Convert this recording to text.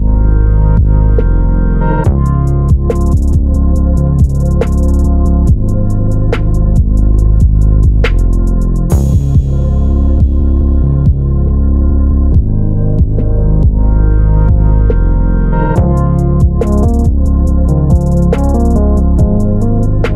(no speech)